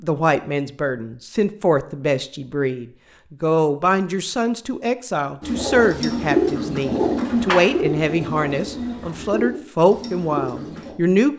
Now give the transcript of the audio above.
the white man's burden, send forth the best ye breed. Go, bind your sons to exile, to serve your captives' need, to wait in heavy harness on fluttered folk and wild. Your new